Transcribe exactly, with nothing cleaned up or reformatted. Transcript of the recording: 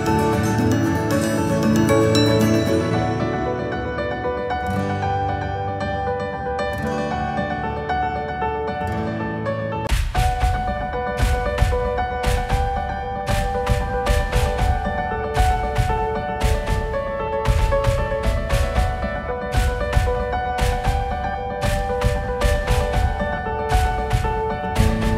(no speech)